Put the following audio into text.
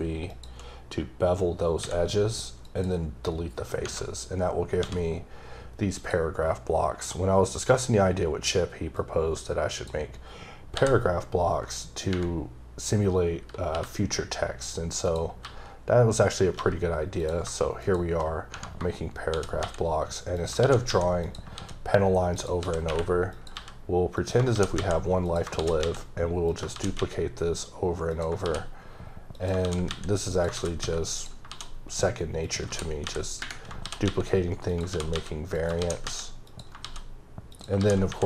be to bevel those edges and then delete the faces, and that will give me these paragraph blocks. When I was discussing the idea with Chip, he proposed that I should make paragraph blocks to simulate future text, and so that was actually a pretty good idea. So here we are making paragraph blocks, and instead of drawing panel lines over and over, we'll pretend as if we have one life to live, and we will just duplicate this over and over. And this is actually just second nature to me, just duplicating things and making variants. And then of course